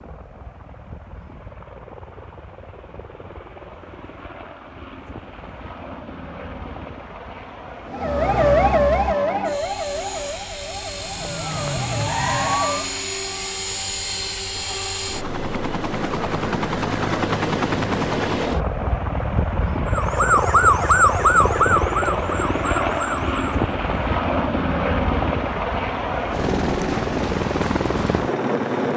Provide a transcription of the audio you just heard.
(no speech)